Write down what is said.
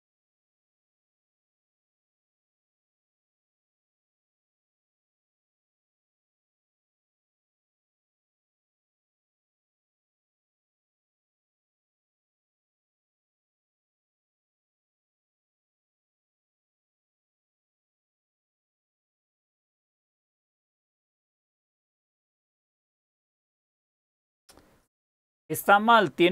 Está mal, tiene